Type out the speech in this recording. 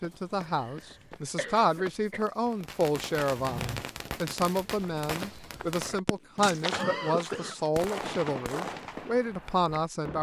into the house, Mrs. Todd received her own full share of honor, and some of the men, with a simple kindness that was the soul of chivalry, waited upon us and our